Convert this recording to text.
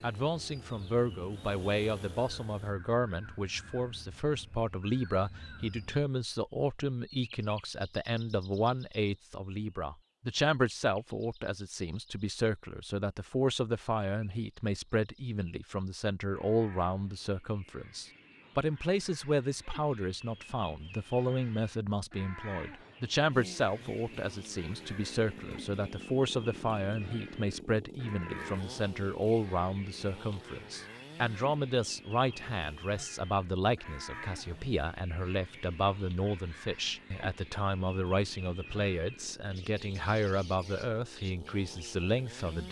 Advancing from Virgo by way of the bosom of her garment, which forms the first part of Libra, he determines the autumn equinox at the end of 1/8 of Libra. The chamber itself ought, as it seems, to be circular, so that the force of the fire and heat may spread evenly from the center all round the circumference. But in places where this powder is not found, the following method must be employed. The chamber itself ought, as it seems, to be circular, so that the force of the fire and heat may spread evenly from the center all round the circumference. Andromeda's right hand rests above the likeness of Cassiopeia and her left above the northern fish. At the time of the rising of the Pleiades and getting higher above the earth, he increases the length of the